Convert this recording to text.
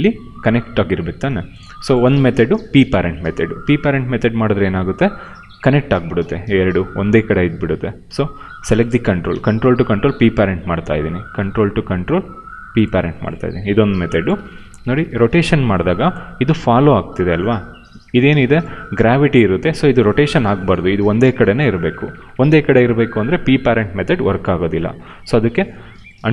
ಇಲ್ಲಿ ಕನೆಕ್ಟ್ ಆಗಿರ್ಬೇಕು ತಾನೆ. ಸೊ ಒಂದು ಮೆಥಡು ಪಿ ಪ್ಯಾರೆಂಟ್ ಮೆಥಡ್ ಮಾಡಿದ್ರೆ ಏನಾಗುತ್ತೆ, ಕನೆಕ್ಟ್ ಆಗಿಬಿಡುತ್ತೆ, ಎರಡು ಒಂದೇ ಕಡೆ ಇದ್ಬಿಡುತ್ತೆ. So select the control to control P parent ಮಾಡ್ತಾಯಿದ್ದೀನಿ, control to control P parent ಮಾಡ್ತಾಯಿದ್ದೀನಿ. ಇದೊಂದು ಮೆಥಡು. ನೋಡಿ ರೊಟೇಷನ್ ಮಾಡಿದಾಗ ಇದು ಫಾಲೋ ಆಗ್ತಿದೆ ಅಲ್ವಾ, ಇದೇನಿದೆ ಗ್ರಾವಿಟಿ ಇರುತ್ತೆ. ಸೊ ಇದು ರೊಟೇಷನ್ ಆಗಬಾರ್ದು, ಇದು ಒಂದೇ ಕಡೆನೇ ಇರಬೇಕು. ಒಂದೇ ಕಡೆ ಇರಬೇಕು ಅಂದರೆ ಪಿ ಪ್ಯಾರೆಂಟ್ ಮೆಥಡ್ ವರ್ಕ್ ಆಗೋದಿಲ್ಲ. ಸೊ ಅದಕ್ಕೆ